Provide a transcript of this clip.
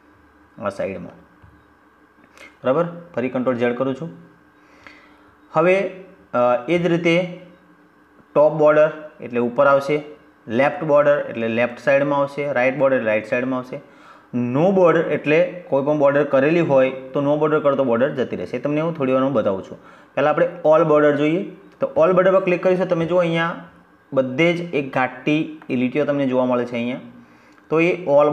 આ સાઈડમાં, બરાબર. ફરી કંટ્રોલ ઝેડ કરું છું. હવે એ જ રીતે ટોપ બોર્ડર એટલે ઉપર આવશે, લેફ્ટ બોર્ડર એટલે લેફ્ટ સાઈડમાં આવશે, રાઈટ બોર્ડર એટલે રાઈટ સાઈડમાં આવશે. નો બોર્ડર એટલે કોઈ પણ બોર્ડર કરેલી હોય તો નો બોર્ડર કરતો બોર્ડર જતી રહેશે. તમને હું થોડી વારમાં બતાવું છું. પહેલાં આપણે ઓલ બોર્ડર જોઈએ. તો ઓલ બોર્ડર પર ક્લિક કરીશું. તમે જુઓ અહીંયા બધે જ એક ઘાટી લીટીઓ તમને જોવા મળે છે અહીંયા. તો એ ઓલ